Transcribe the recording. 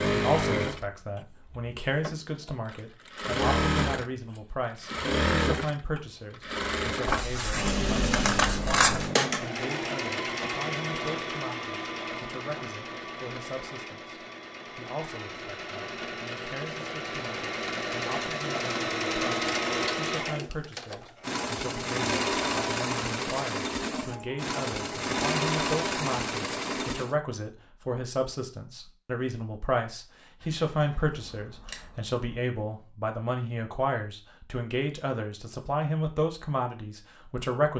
He also expects that, when he carries his goods to market and offers them at a reasonable price, he shall find purchasers, and shall be able, by spending small capital and great treasure, to supply him with those commodities which are requisite for his subsistence. He also expects that, when he carries his goods to market and offers them at a reasonable price, he shall find purchasers, and shall be able, by the money he acquires, to engage others to supply him with those commodities which are requisite for his subsistence. At a reasonable price, he shall find purchasers, and shall be able, by the money he acquires, to engage others to supply him with those commodities which are requisite